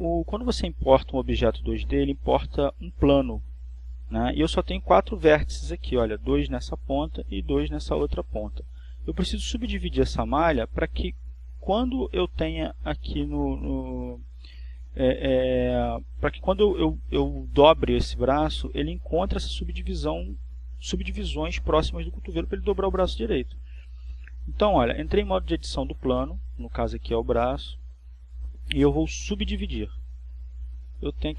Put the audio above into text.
Quando você importa um objeto 2D, ele importa um plano, né? E eu só tenho 4 vértices aqui, olha, 2 nessa ponta e 2 nessa outra ponta. Eu preciso subdividir essa malha para que quando eu tenha aqui para que quando eu dobre esse braço, ele encontre essa subdivisões próximas do cotovelo para ele dobrar o braço direito. Então, olha, entrei em modo de edição do plano, no caso aqui é o braço, e eu vou subdividir. Eu tenho